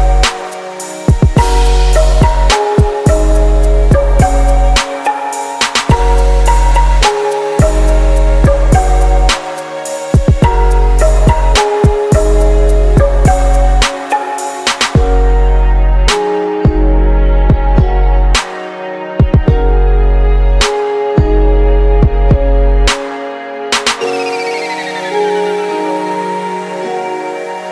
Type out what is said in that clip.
(no speech)